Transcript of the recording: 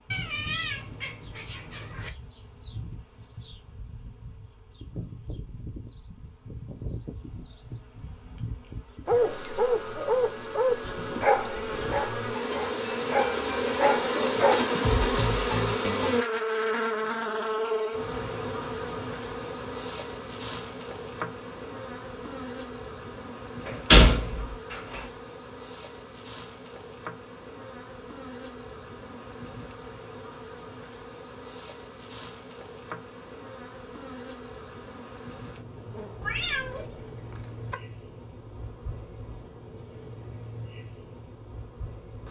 (no speech)